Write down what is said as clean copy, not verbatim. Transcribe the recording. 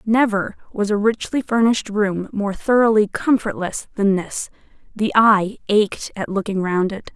Never was a richly furnished room more thoroughly comfortless than this. The eye ached at looking round it.